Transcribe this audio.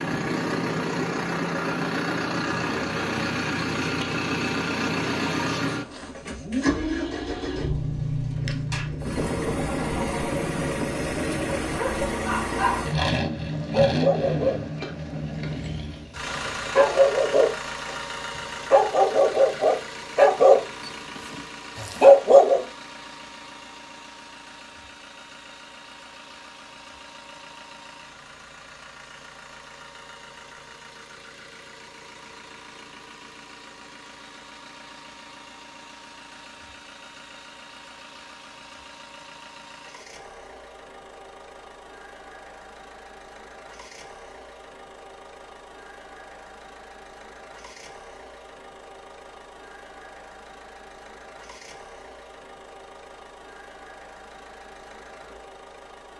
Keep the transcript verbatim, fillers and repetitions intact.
(no speech)